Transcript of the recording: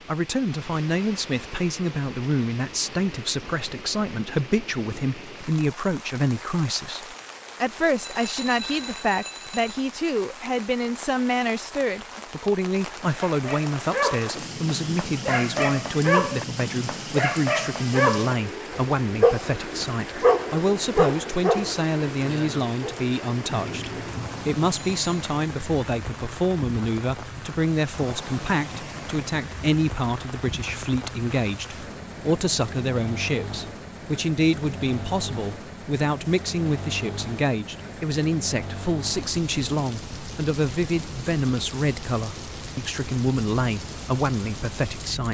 I returned to find Nayland Smith pacing about the room in that state of suppressed excitement habitual with him in the approach of any crisis. At first I should not heed the fact that he too had been in some manner stirred. Accordingly, I followed Weymouth upstairs and was admitted by his wife to a neat little bedroom where the grief-stricken woman lay, a waddening, pathetic sight. I will suppose 20 sail of the enemy's line to be untouched. It must be some time before they could perform a manoeuvre to bring their force compact to attack any part of the British fleet engaged, or to succour their own ships, which indeed would be impossible without mixing with the ships engaged. It was an insect full 6 inches long, and of a vivid, venomous red colour. The stricken woman lay, a waddening, pathetic sight.